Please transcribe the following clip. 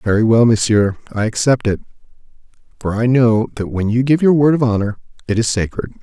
Very well, monsieur, I accept it. For I know that when you give your word of honor, it is sacred.